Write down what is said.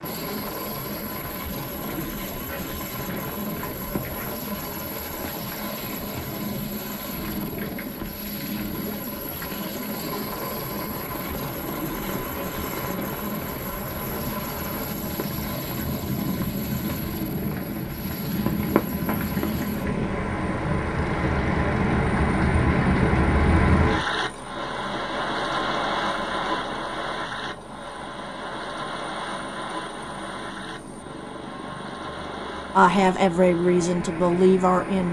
I have every reason to believe our end